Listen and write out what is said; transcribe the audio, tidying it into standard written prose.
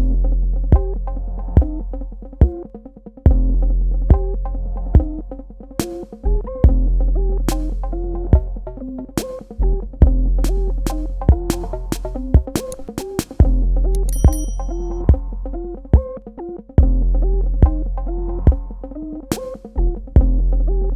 (no speech)